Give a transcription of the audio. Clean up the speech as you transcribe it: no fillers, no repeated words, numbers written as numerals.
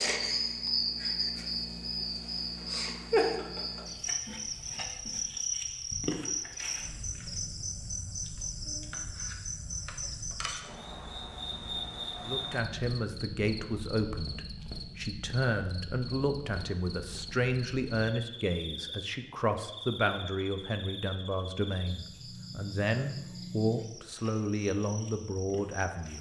Looked at him as the gate was opened. She turned and looked at him with a strangely earnest gaze as she crossed the boundary of Henry Dunbar's domain, and then walked slowly along the broad avenue.